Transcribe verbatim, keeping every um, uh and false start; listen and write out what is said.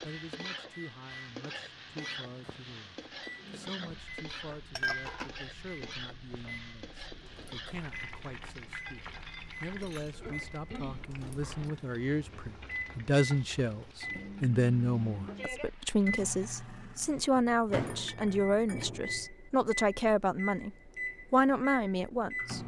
but it is much too high and much too far to the left. So much too far to the left that they surely cannot be aiming at us. They cannot be quite so sweet. Nevertheless, we stop talking and listen with our ears pricked. A dozen shells, and then no more. But between kisses, since you are now rich and your own mistress, not that I care about the money, why not marry me at once?